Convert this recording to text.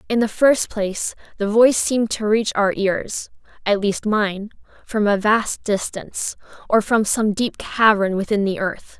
In the first place, the voice seemed to reach our ears, at least mine, from a vast distance, or from some deep cavern within the earth.